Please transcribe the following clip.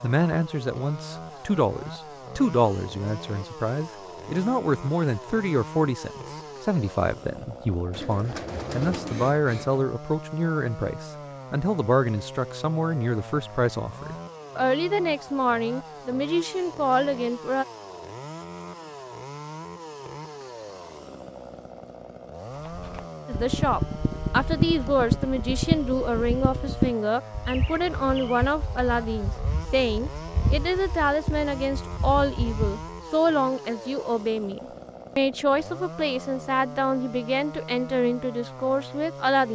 The man answers at once, $2. $2, you answer in surprise. It is not worth more than 30 or 40 cents. 75 then, he will respond. And thus the buyer and seller approach nearer in price, until the bargain is struck somewhere near the first price offered. Early the next morning, the magician called again for a the shop. After these words, the magician drew a ring off his finger and put it on one of Aladdin's, saying, "It is a talisman against all evil, so long as you obey me." He made choice of a place and sat down. He began to enter into discourse with Aladdin.